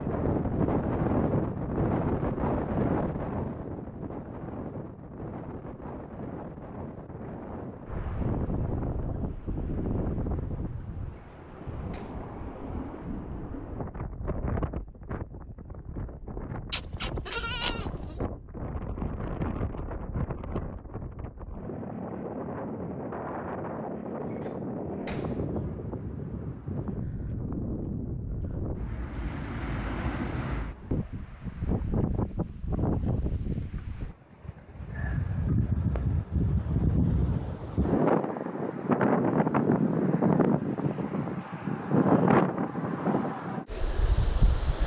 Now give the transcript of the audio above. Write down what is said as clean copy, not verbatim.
(no speech)